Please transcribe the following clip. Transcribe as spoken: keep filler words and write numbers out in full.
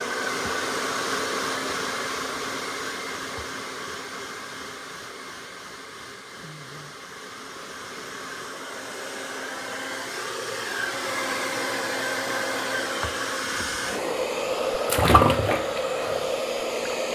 (no speech)